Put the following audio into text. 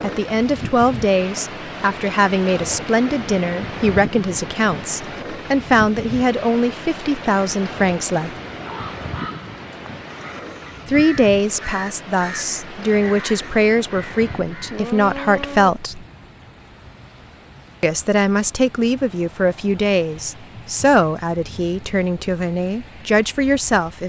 At the end of 12 days, after having made a splendid dinner, he reckoned his accounts and found that he had only 50,000 francs left. 3 days passed thus, during which his prayers were frequent, if not heartfelt. "That I must take leave of you for a few days. So," added he, turning to Renée, "judge for yourself if